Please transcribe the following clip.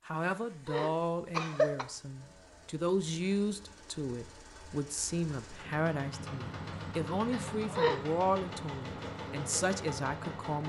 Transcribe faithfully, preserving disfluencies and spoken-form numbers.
however dull and wearisome to those used to it, would seem a paradise to me, if only free from worldly torment, and such as I could call